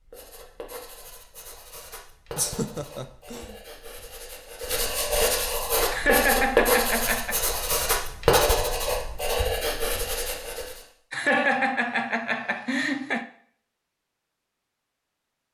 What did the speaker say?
(no speech)